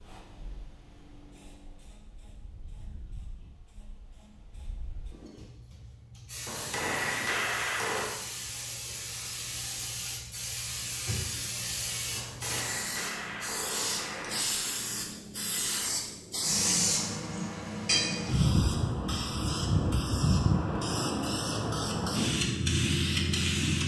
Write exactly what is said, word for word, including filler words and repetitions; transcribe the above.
(no speech)